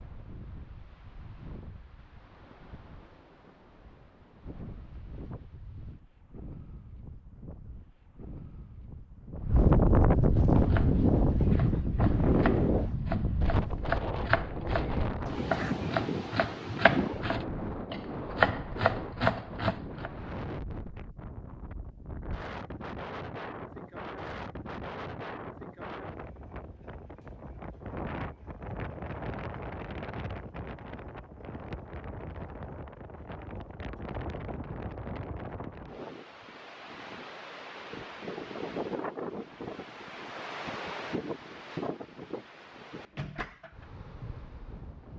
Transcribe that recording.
(no speech)